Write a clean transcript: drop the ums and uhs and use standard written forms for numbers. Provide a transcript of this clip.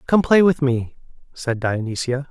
"Come play with me," said Dionysia.